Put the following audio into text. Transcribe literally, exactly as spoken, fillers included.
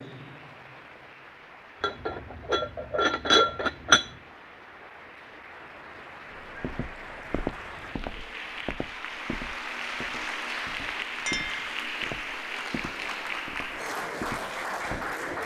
(no speech)